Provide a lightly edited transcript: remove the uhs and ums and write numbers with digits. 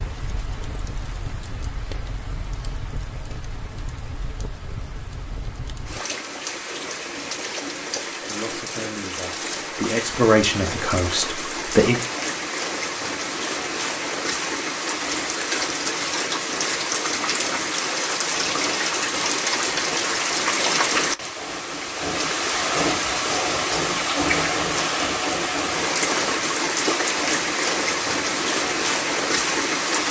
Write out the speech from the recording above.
The exploration of the coast.